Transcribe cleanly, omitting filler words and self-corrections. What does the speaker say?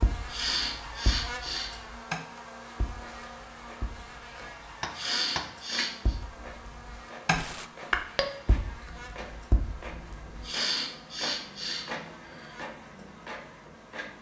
(no speech)